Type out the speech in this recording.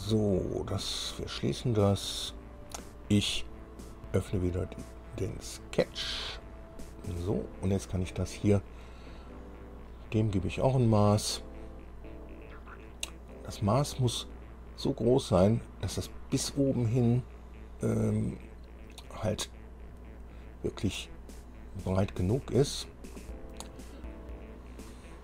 So, wir schließen das. Ich öffne wieder den Sketch. So, und jetzt kann ich das hier, dem gebe ich auch ein Maß. Das Maß muss so groß sein, dass das bis oben hin halt wirklich breit genug ist.